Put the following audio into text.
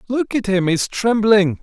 Look at him, he's trembling.